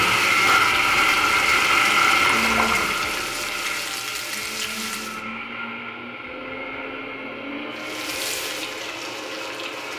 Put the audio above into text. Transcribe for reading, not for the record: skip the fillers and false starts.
(no speech)